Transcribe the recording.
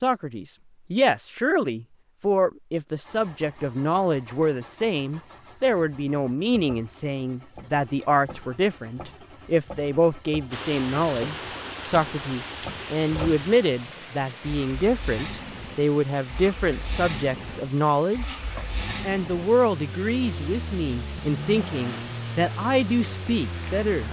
Socrates. Yes, surely; for if the subject of knowledge were the same, there would be no meaning in saying that the arts were different, if they both gave the same knowledge. Socrates. And you admitted that being different, they would have different subjects of knowledge? And the world agrees with me in thinking that I do speak better